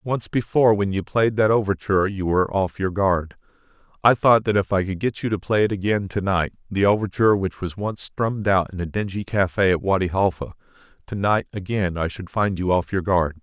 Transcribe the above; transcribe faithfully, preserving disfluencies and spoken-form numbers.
Once before, when you played that overture, you were off your guard. I thought that if I could get you to play it again tonight, the overture which was once strummed out in a dingy cafe at Wadi Halfa, tonight again I should find you off your guard.